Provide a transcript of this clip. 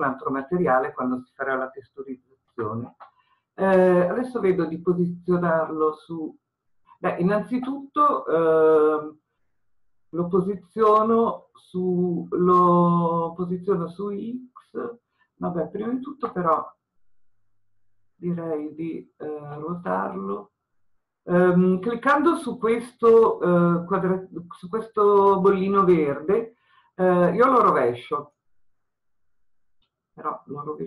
altro materiale quando si farà la testurizzazione. Adesso vedo di posizionarlo su... innanzitutto lo posiziono su X. Vabbè, prima di tutto però direi di ruotarlo. Cliccando su questo bollino verde, io lo rovescio, però lo rovescio.